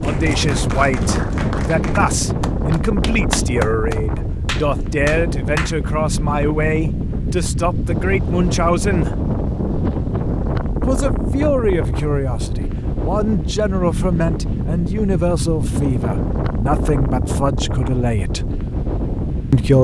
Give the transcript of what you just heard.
Audacious wight, that thus, in complete steer raid, doth dare to venture across my way to stop the great Munchausen. 'Twas a fury of curiosity, one general ferment and universal fever. Nothing but fudge could allay it.